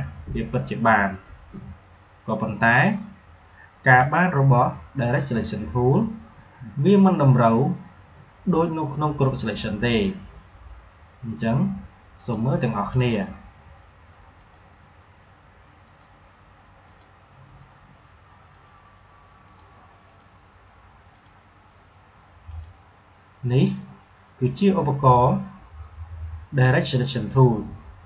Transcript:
việc bật chế bàn có phần tái cả bát robot direct selection tool vì mình đầm rấu đôi nông group selection đây chẳng số mới từng học nè ní cứ chiaឧបករណ៍ direct selection tool